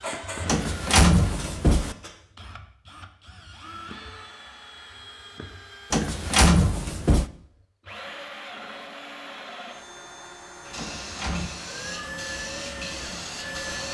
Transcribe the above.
(no speech)